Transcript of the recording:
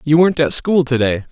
You weren't at school today.